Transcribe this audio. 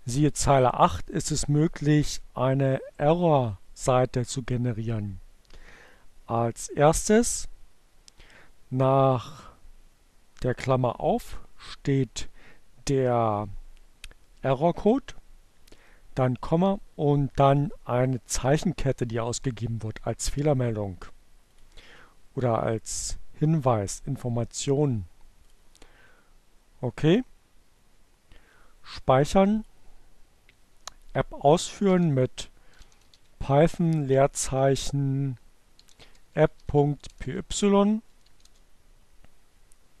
Siehe Zeile 8 ist es möglich, eine Error-Seite zu generieren. Als erstes nach der Klammer auf steht der Error-Code, dann Komma und dann eine Zeichenkette, die ausgegeben wird als Fehlermeldung oder als Hinweis, Information. Okay. Speichern. App ausführen mit Python Leerzeichen app.py.